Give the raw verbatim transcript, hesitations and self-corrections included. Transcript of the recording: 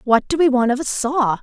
What do we want of a saw?